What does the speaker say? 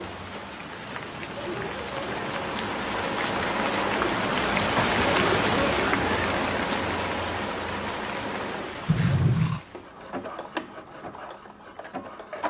(no speech)